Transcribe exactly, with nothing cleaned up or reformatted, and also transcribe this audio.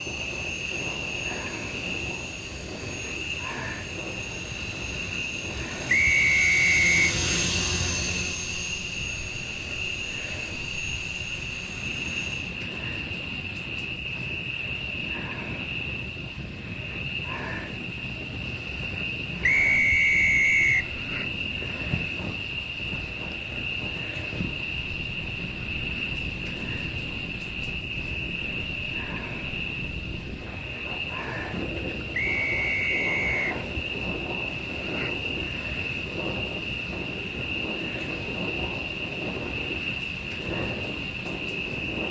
(no speech)